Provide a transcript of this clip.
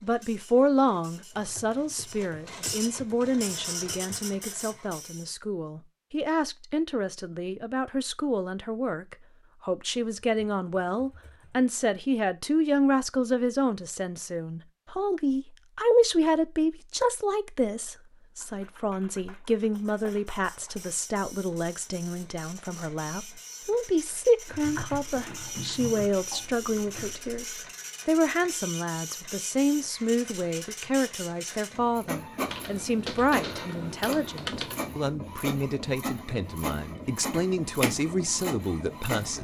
But before long, a subtle spirit of insubordination began to make itself felt in the school. He asked interestedly about her school and her work, hoped she was getting on well, and said he had 2 young rascals of his own to send soon. "Polly, I wish we had a baby just like this," sighed Phronsie, giving motherly pats to the stout little legs dangling down from her lap. "Don't be sick, Grandpapa," she wailed, struggling with her tears. They were handsome lads with the same smooth way that characterized their father, and seemed bright and intelligent. Unpremeditated pantomime, explaining to us every syllable that passes